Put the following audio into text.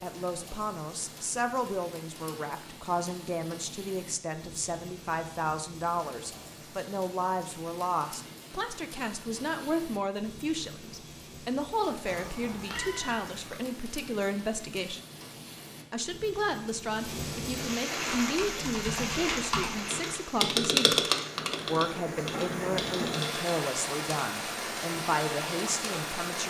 At Los Panos, several buildings were wrecked, causing damage to the extent of $75,000, but no lives were lost. Plaster cast was not worth more than a few shillings, and the whole affair appeared to be too childish for any particular investigation. I should be glad, Lestrade, if you can make it convenient to meet us at Baker Street at 6 o'clock this evening. Work had been ignorantly and carelessly done, and by the hasty and premature